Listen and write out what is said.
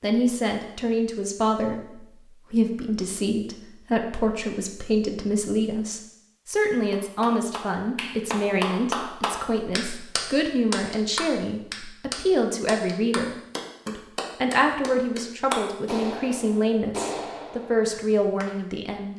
Then he said, turning to his father, "We have been deceived. That portrait was painted to mislead us." Certainly its honest fun, its merriment, its quaintness, good humor, and charity appealed to every reader. And afterward he was troubled with an increasing lameness, the first real warning of the end.